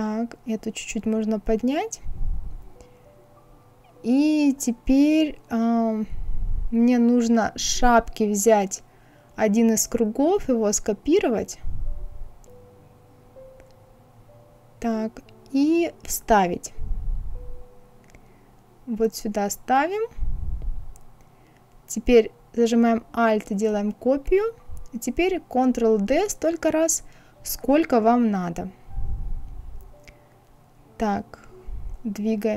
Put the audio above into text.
Так, это чуть-чуть можно поднять. И теперь мне нужно с шапки взять один из кругов, его скопировать. Так, и вставить. Вот сюда ставим. Теперь зажимаем Alt и делаем копию. И теперь Ctrl-D столько раз, сколько вам надо. Так, двигаем.